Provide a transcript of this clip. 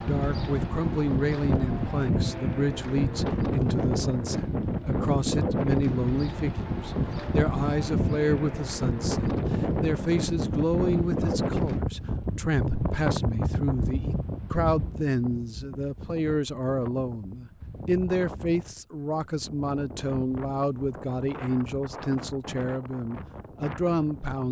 Dark, with crumbling railing and planks, the bridge leads into the sunset. Across it many lonely figures, their eyes aflare with the sunset, their faces glowing with its colours, tramp past me through the ether. The crowd thins, the players are alone. In their faith's raucous monotone, loud with gaudy angels, tinsel cherubim, a drum pounds